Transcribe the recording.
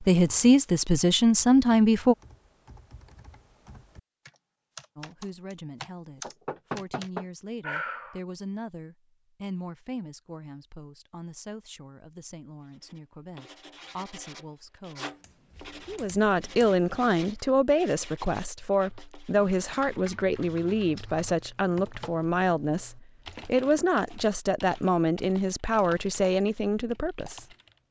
They had seized this position some time before, whose regiment held it. 14 years later, there was another and more famous Gorham's Post on the south shore of the St. Lawrence near Quebec, opposite Wolfe's Cove. He was not ill-inclined to obey this request, for, though his heart was greatly relieved by such unlooked-for mildness, it was not just at that moment in his power to say anything to the purpose.